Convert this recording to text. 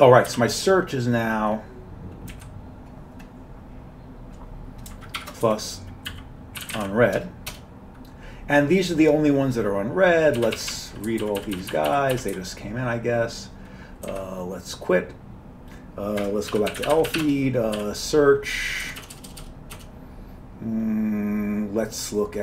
All right, so my search is now plus unread. And these are the only ones that are unread. Let's read all these guys. They just came in, I guess. Let's quit. Let's go back to lfeed, search. Let's look at